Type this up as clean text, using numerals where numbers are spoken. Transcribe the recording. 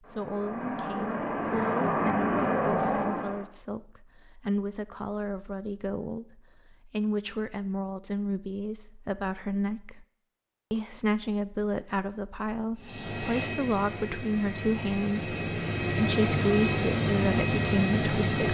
So all came clothed in a robe of flame-colored silk, and with a collar of ruddy gold, in which were emeralds and rubies, about her neck. He, snatching a billet out of the pile, placed the log between her two hands, and she squeezed it so that it became a twisted